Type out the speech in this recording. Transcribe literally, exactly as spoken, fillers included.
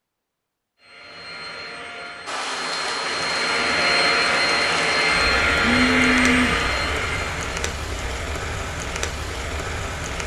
(no speech)